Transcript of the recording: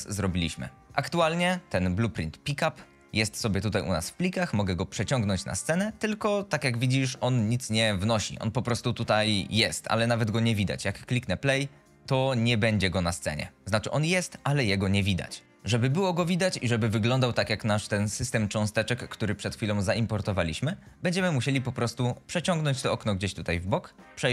zrobiliśmy. Aktualnie ten Blueprint Pickup jest sobie tutaj u nas w plikach, mogę go przeciągnąć na scenę, tylko tak jak widzisz, on nic nie wnosi. On po prostu tutaj jest, ale nawet go nie widać. Jak kliknę play, to nie będzie go na scenie. Znaczy on jest, ale jego nie widać. Żeby było go widać i żeby wyglądał tak jak nasz ten system cząsteczek, który przed chwilą zaimportowaliśmy, będziemy musieli po prostu przeciągnąć to okno gdzieś tutaj w bok, przejść